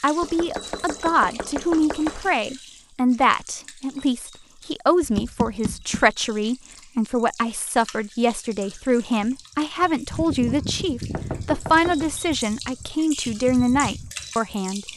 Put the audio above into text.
I will be a god to whom he can pray, and that, at least, he owes me for his treachery, and for what I suffered yesterday through him. I haven't told you the chief, the final decision I came to during the night. Beforehand,